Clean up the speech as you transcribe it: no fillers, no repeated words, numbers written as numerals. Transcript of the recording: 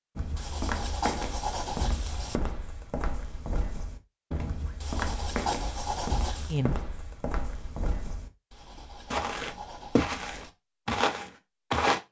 In.